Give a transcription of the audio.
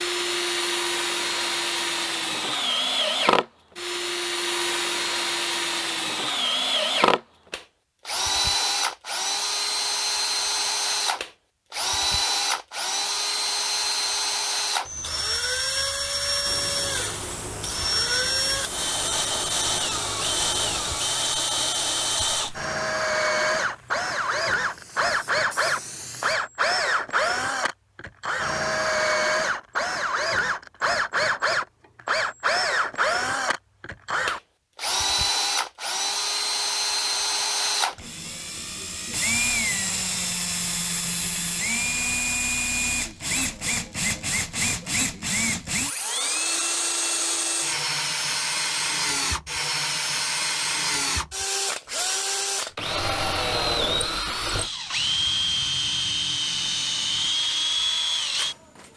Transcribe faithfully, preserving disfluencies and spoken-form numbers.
(no speech)